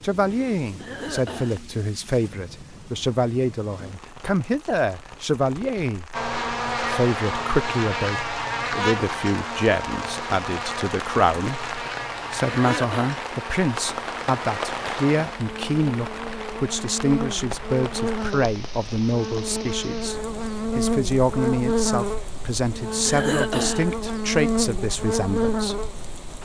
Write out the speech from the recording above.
"Chevalier," said Philip to his favourite, the Chevalier de Lorraine. "Come hither, Chevalier." Favourite quickly obeyed. "With a few gems added to the crown," said Mazarin. The prince had that clear and keen look which distinguishes birds of prey of the noble species. His physiognomy itself presented several distinct traits of this resemblance.